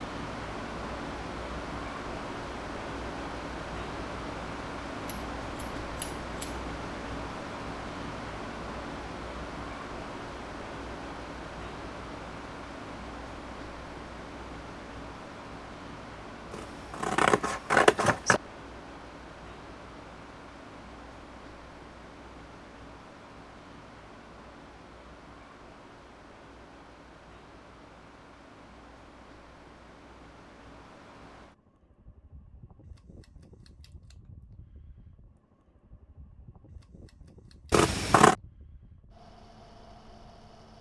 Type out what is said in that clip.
(no speech)